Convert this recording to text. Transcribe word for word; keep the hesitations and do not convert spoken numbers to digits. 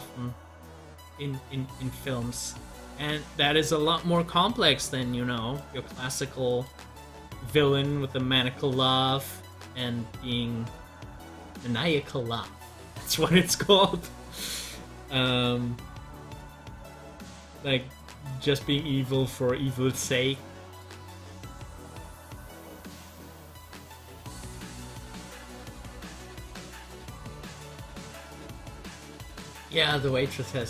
in, in, in films. And that is a lot more complex than, you know, your classical villain with a maniacal laugh and being maniacal laugh. That's what it's called. Um, like, just being evil for evil's sake. Yeah, the waitress has